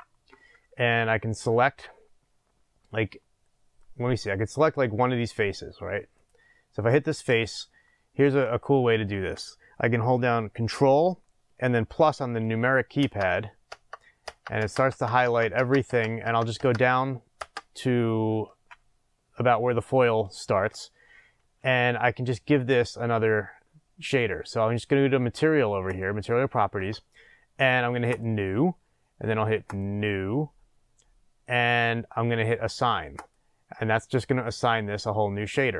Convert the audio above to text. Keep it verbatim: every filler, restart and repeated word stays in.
and I can select, like, let me see, I can select like one of these faces, right? So if I hit this face, here's a, a cool way to do this. I can hold down Control and then plus on the numeric keypad, and it starts to highlight everything, and I'll just go down to about where the foil starts, and I can just give this another shader. So I'm just going to go to material over here, material properties, and I'm going to hit new, and then I'll hit new, and I'm going to hit assign, and that's just going to assign this a whole new shader.